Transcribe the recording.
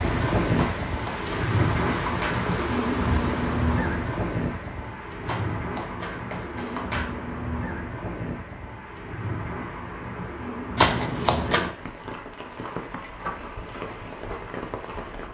(no speech)